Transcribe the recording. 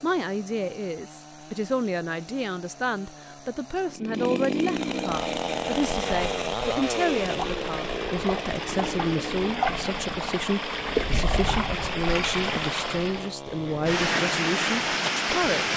My idea is, it is only an idea, understand, that the person had already left the car, that is to say, the interior of the car. Is not the excessive in the scene, in such a position, a sufficient explanation of the strangest and wildest resolution? Courage,